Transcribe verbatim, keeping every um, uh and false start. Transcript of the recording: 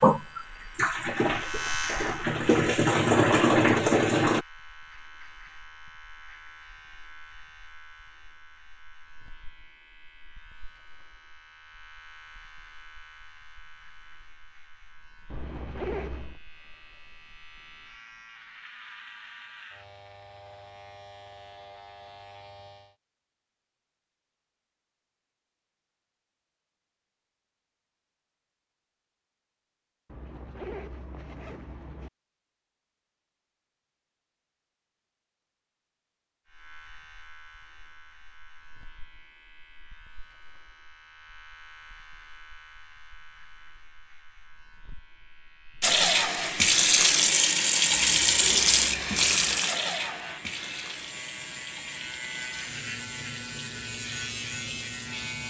(no speech)